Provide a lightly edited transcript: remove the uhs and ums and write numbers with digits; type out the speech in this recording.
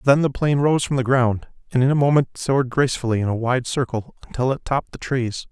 Then the plane rose from the ground, and in a moment soared gracefully in a wide circle until it topped the trees.